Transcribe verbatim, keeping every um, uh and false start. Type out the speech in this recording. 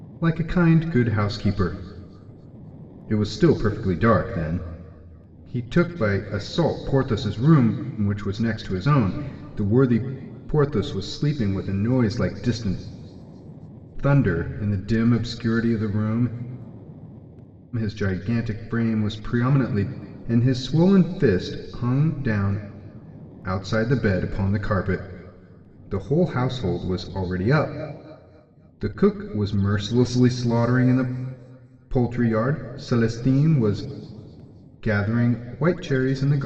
like a kind, good housekeeper. It was still perfectly dark then. He took by assault Porthos's room, which was next to his own. The worthy Porthos was sleeping with a noise like distant thunder in the dim obscurity of the room. His gigantic frame was preeminently, and his swollen fist hung down outside the bed upon the carpet. The whole household was already up. The cook was mercilessly slaughtering in the poultry yard. Celestine was gathering white cherries in the